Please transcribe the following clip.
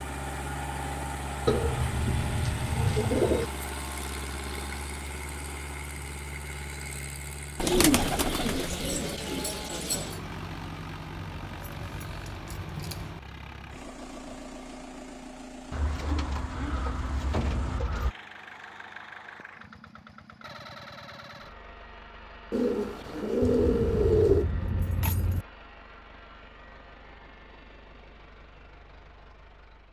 (no speech)